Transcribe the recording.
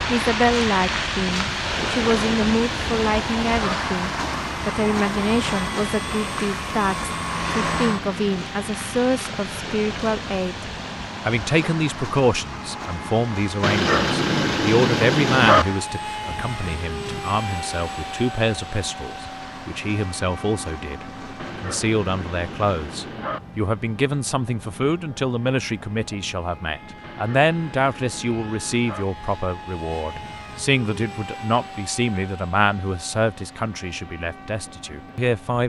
Isabel liked him. She was in the mood for liking everything, but her imagination was a good deal taxed to think of him as a source of spiritual aid. Having taken these precautions and formed these arrangements, he ordered every man who was to accompany him to arm himself with 2 pairs of pistols, which he himself also did, concealed under their clothes. You have been given something for food until the military committees shall have met, and then doubtless you will receive your proper reward, seeing that it would not be seemly that a man who has served his country should be left destitute. Here 5